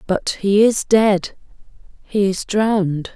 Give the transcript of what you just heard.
But he is dead. He is drowned.